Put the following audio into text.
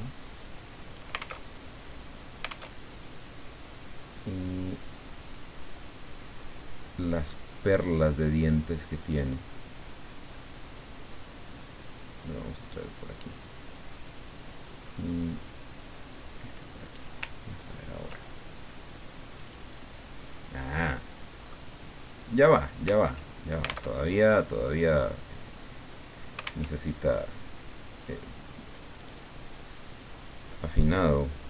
y las perlas de dientes que tiene. Lo vamos a traer por aquí. Y este por aquí. Vamos a ver ahora. Ya va. Todavía necesita afinado